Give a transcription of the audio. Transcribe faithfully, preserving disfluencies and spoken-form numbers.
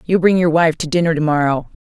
You bring your wife to dinner tomorrow.